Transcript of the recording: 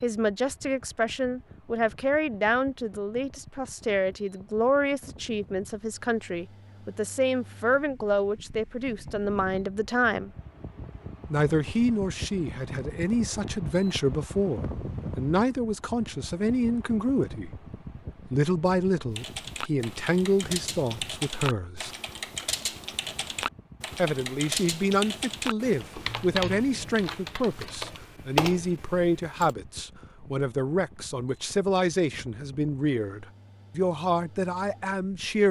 His majestic expression would have carried down to the latest posterity the glorious achievements of his country with the same fervent glow which they produced on the mind of the time. Neither he nor she had had any such adventure before, and neither was conscious of any incongruity. Little by little, he entangled his thoughts with hers. Evidently she had been unfit to live, without any strength of purpose, an easy prey to habits, one of the wrecks on which civilization has been reared. Your heart that I am sheer